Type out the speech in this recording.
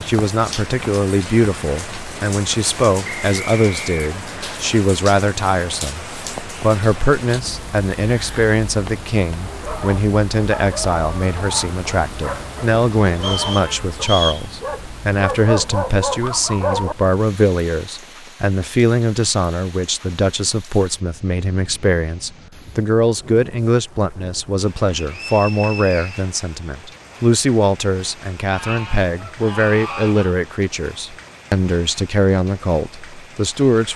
She was not particularly beautiful, and when she spoke, as others did, she was rather tiresome. But her pertness and the inexperience of the king when he went into exile made her seem attractive. Nell Gwyn was much with Charles, and after his tempestuous scenes with Barbara Villiers, and the feeling of dishonor which the Duchess of Portsmouth made him experience, the girl's good English bluntness was a pleasure far more rare than sentiment. Lucy Walters and Catherine Pegg were very illiterate creatures, tenders to carry on the cult. The Stuarts